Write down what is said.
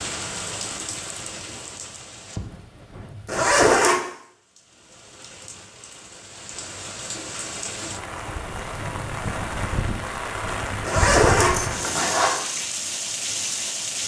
(no speech)